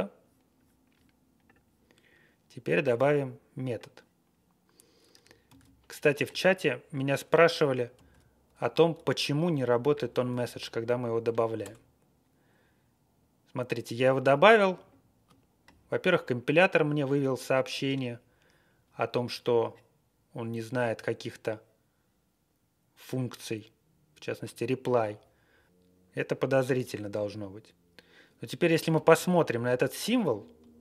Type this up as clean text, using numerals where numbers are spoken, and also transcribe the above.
Теперь добавим метод. Кстати, в чате меня спрашивали о том, почему не работает onMessage, когда мы его добавляем. Смотрите, я его добавил. Во-первых, компилятор мне вывел сообщение о том, что он не знает каких-то функций, в частности reply. Это подозрительно должно быть. Но теперь, если мы посмотрим на этот символ,